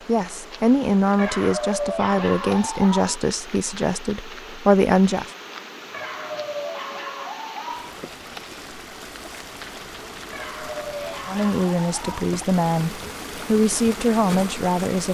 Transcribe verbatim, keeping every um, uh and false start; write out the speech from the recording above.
Yes, any enormity is justifiable against injustice, he suggested, or the unjust. Morning eagerness to please the man, who received her homage rather as if